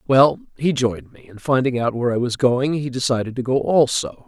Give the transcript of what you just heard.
Well, he joined me, and finding out where I was going, he decided to go also.